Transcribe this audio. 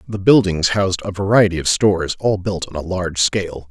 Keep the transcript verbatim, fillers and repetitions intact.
The buildings housed a variety of stores, all built on a large scale.